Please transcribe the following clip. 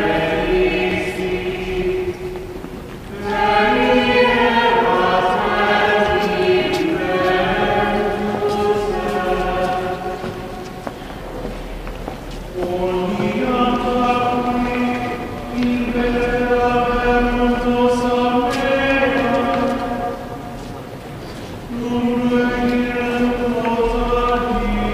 (no speech)